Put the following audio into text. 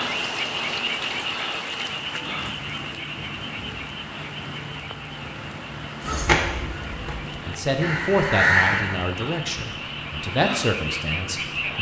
and setting forth that mind in our direction. To that circumstance,